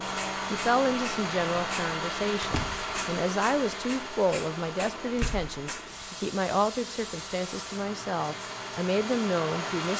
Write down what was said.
He fell into some general conversation, and as I was too full of my desperate intentions to keep my altered circumstances to myself, I made them known to Mr.